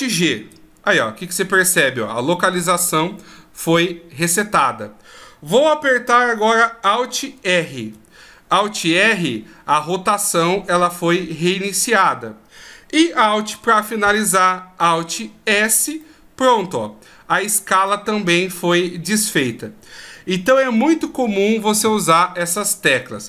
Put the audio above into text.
G. Aí, ó, o que você percebe? Ó, a localização foi resetada. Vou apertar agora Alt R. Alt R, a rotação ela foi reiniciada. E Alt para finalizar, Alt S, pronto, ó. A escala também foi desfeita. Então é muito comum você usar essas teclas.